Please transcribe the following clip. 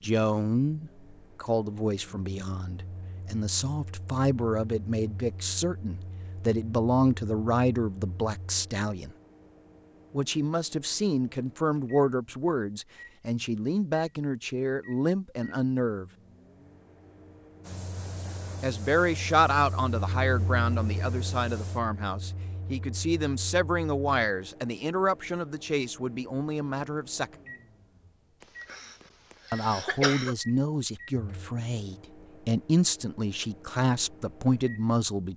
"Joan," called a voice from beyond, and the soft fibre of it made Vic certain that it belonged to the rider of the black stallion. What she must have seen confirmed Wardrop's words, and she leaned back in her chair, limp and unnerved. As Barry shot out onto the higher ground on the other side of the farmhouse, he could see them severing the wires, and the interruption of the chase would be only a matter of seconds. "I'll hold his nose if you're afraid." And instantly she clasped the pointed muzzle between